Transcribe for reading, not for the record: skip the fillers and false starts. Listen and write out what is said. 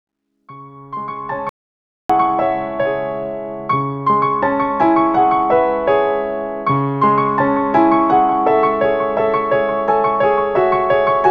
(no speech)